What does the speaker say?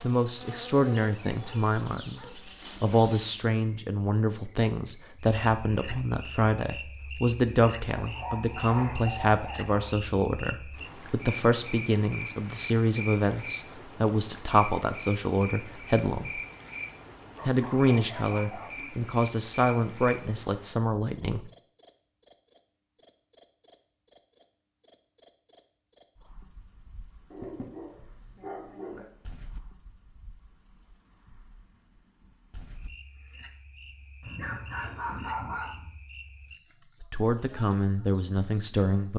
The most extraordinary thing, to my mind, of all the strange and wonderful things that happened upon that Friday, was the dovetailing of the commonplace habits of our social order, with the first beginnings of the series of events that was to topple that social order headlong. It had a greenish color, and caused a silent brightness like summer lightning. Toward the common there was nothing stirring but